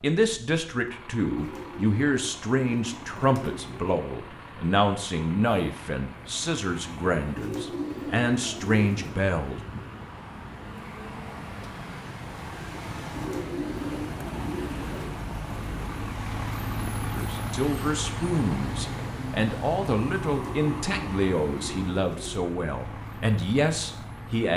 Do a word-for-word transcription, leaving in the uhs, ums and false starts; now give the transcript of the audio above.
In this District two, you hear strange trumpets blow, announcing knife and scissors grandeurs, and strange bells. Silver spoons, and all the little intaglios he loved so well. And yes, he